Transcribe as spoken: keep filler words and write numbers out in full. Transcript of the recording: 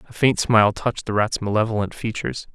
A faint smile touched the rat's malevolent features.